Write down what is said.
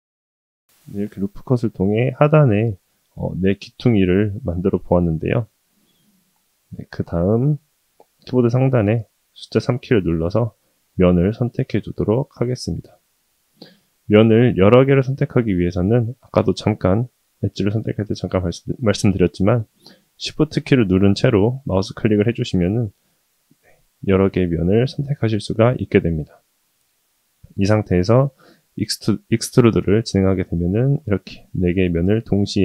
네, 이렇게 루프컷을 통해 하단에 네 귀퉁이를 만들어 보았는데요. 네, 그 다음 키보드 상단에 숫자 3키를 눌러서 면을 선택해 주도록 하겠습니다. 면을 여러 개를 선택하기 위해서는 아까도 잠깐 엣지를 선택할 때 잠깐 말씀드렸지만 Shift 키를 누른 채로 마우스 클릭을 해주시면 여러 개의 면을 선택하실 수가 있게 됩니다. 이 상태에서 익스트루드를 진행하게 되면은 이렇게 4개의 면을 동시에